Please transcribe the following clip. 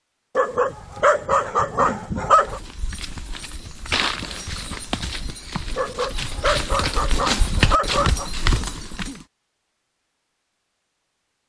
(no speech)